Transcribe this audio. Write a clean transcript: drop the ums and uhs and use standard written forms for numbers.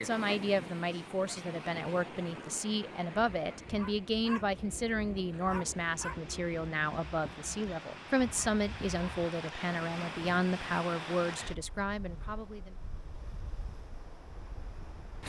Some idea of the mighty forces that have been at work beneath the sea and above it can be gained by considering the enormous mass of material now above the sea level. From its summit is unfolded a panorama beyond the power of words to describe, and probably the